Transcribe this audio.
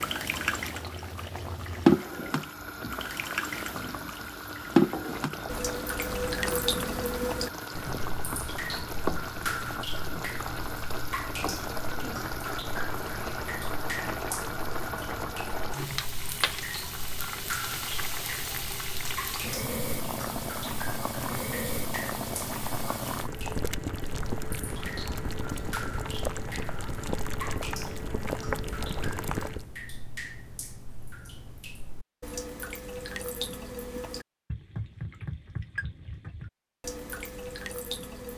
(no speech)